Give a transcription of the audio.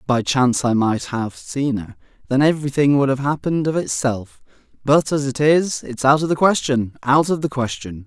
by chance I might have seen her, then everything would have happened of itself. But as it is, it's out of the question, out of the question.